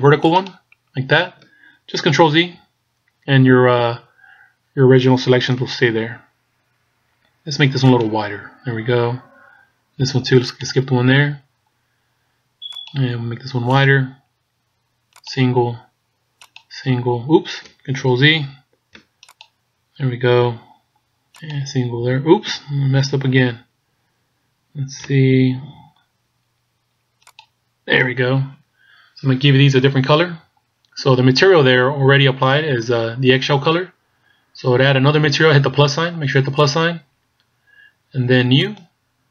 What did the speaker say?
vertical one, like that. Just Control Z, and your original selections will stay there. Let's make this one a little wider. There we go. This one too, let's skip the one there. And we'll make this one wider. Single, single, oops, Control Z. There we go. And single there. Oops, messed up again. Let's see. There we go. So I'm going to give these a different color. So the material there already applied is the eggshell color. So to add another material, hit the plus sign. Make sure you hit the plus sign. And then new.